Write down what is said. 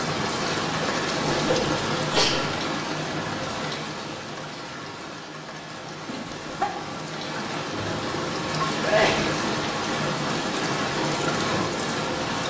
(no speech)